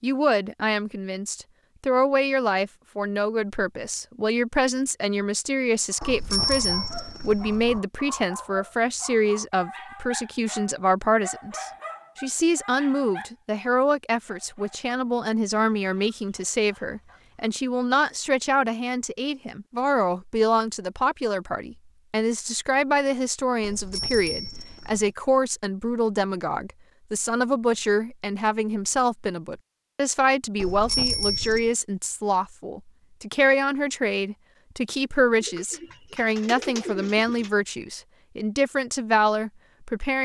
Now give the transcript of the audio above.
You would, I am convinced, throw away your life for no good purpose, while your presence and your mysterious escape from prison would be made the pretense for a fresh series of persecutions of our partisans. She sees unmoved the heroic efforts which Hannibal and his army are making to save her, and she will not stretch out a hand to aid him. Varro belonged to the popular party, and is described by the historians of the period as a coarse and brutal demagogue, the son of a butcher and having himself been a butcher. Satisfied to be wealthy, luxurious, and slothful, to carry on her trade, to keep her riches, caring nothing for the manly virtues, indifferent to valor, preparing